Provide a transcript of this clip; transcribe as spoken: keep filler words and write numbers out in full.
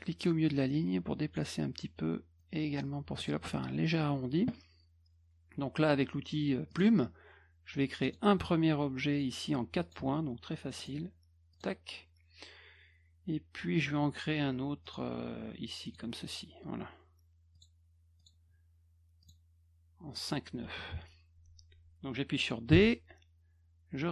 cliquez au milieu de la ligne pour déplacer un petit peu, et également pour celui-là pour faire un léger arrondi. Donc là avec l'outil plume, je vais créer un premier objet ici en quatre points, donc très facile, tac, et puis je vais en créer un autre euh, ici comme ceci, voilà, en cinq neuf. Donc j'appuie sur D,